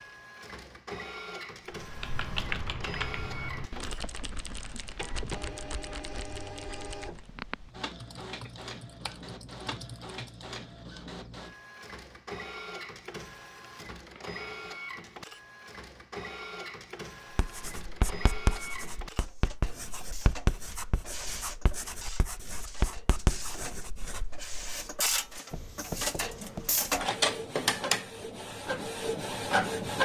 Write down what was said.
(no speech)